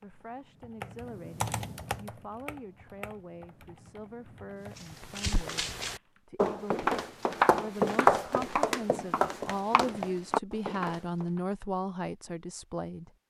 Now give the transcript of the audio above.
Refreshed and exhilarated, you follow your trail way through silver fir and pinewood to Eagle Peak, where the most comprehensive of all the views to be had on the North Wall Heights are displayed.